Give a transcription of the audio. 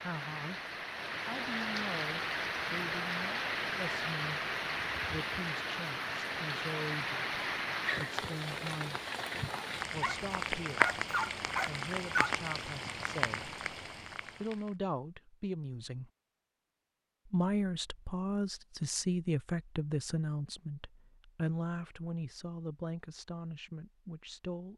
How do you know they did not listen with these checks as they're able to exchange money? We'll stop here and hear what this chap has to say. It'll no doubt be amusing. Myers paused to see the effect of this announcement, and laughed when he saw the blank astonishment which stole